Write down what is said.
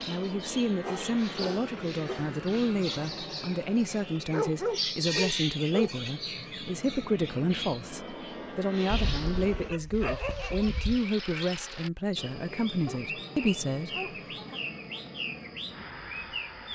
Now, we have seen that there's some theological dogma that all labour, under any circumstances, is a blessing to the labourer, is hypocritical and false. That on the other hand, labour is good when due hope of rest and pleasure accompanies it. May be said,